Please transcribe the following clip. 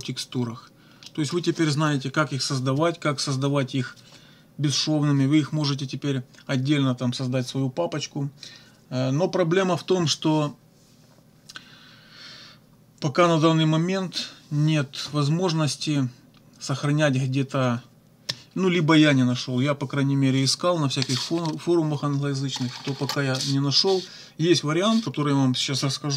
текстурах. То есть вы теперь знаете, как их создавать, как создавать их бесшовными. Вы их можете теперь отдельно там создать свою папочку. Но проблема в том, что пока на данный момент нет возможности сохранять где-то, ну, либо я не нашел. Я, по крайней мере, искал на всяких форумах англоязычных, то пока я не нашел. Есть вариант, который я вам сейчас расскажу.